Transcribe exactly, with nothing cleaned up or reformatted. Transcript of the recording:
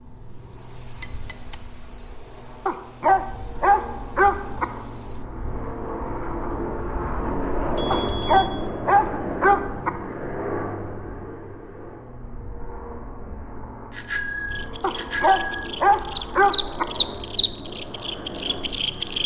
(no speech)